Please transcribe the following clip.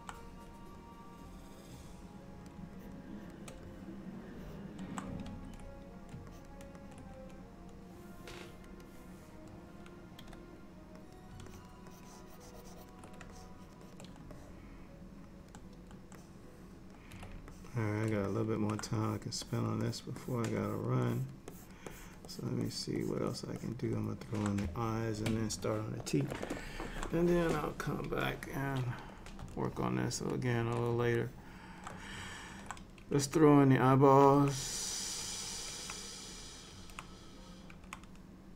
Alright, I got a little bit more time I can spend on this before I gotta run. So let me see what else I can do. I'm gonna throw in the eyes and then start on the teeth. And then I'll come back and work on this again a little later. Let's throw in the eyeballs.